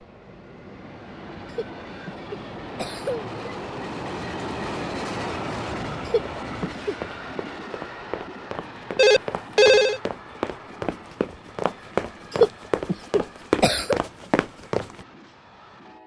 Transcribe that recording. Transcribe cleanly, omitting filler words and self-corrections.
(no speech)